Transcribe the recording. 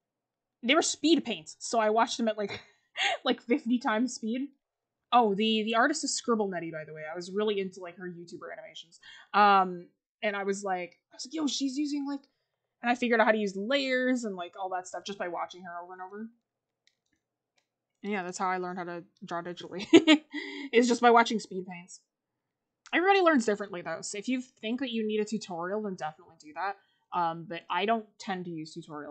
They were speed paints, so I watched them at like 50 times speed. Oh, the artist is ScribbleNetty, by the way. I was really into like her YouTuber animations. And I was like, yo, she's using like, and I figured out how to use layers and like all that stuff just by watching her over and over. And yeah, that's how I learned how to draw digitally. Is just by watching speed paints. Everybody learns differently though, so if you think that you need a tutorial, then definitely do that. But I don't tend to use tutorials.